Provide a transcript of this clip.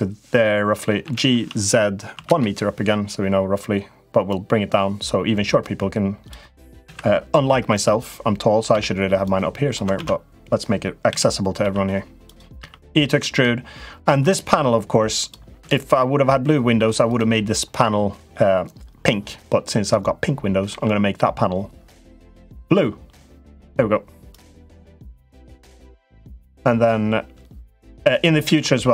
there roughly GZ 1 meter up again, so we know roughly, but we'll bring it down so even short people can, unlike myself, I'm tall, so I should really have mine up here somewhere, but let's make it accessible to everyone here. E to extrude, and this panel, of course, if I would have had blue windows, I would have made this panel pink, but since I've got pink windows, I'm going to make that panel blue. There we go. And then in the future as well,